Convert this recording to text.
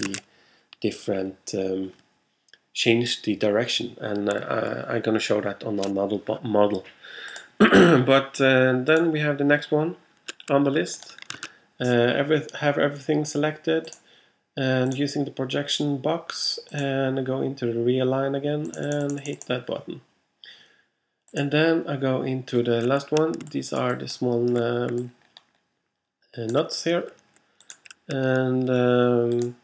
the different change the direction, and I'm going to show that on our model. But then we have the next one on the list. Have everything selected, and using the projection box, and go into the realign again and hit that button. And then I go into the last one. These are the small nuts here, and